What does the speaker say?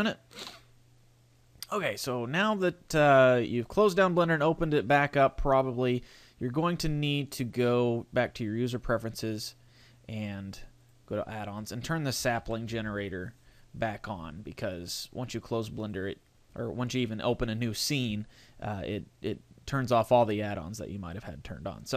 it. Okay, so now that you've closed down Blender and opened it back up, probably, you're going to need to go back to your user preferences and go to add-ons and turn the sapling generator back on, because once you close Blender, or once you even open a new scene, it turns off all the add-ons that you might have had turned on. So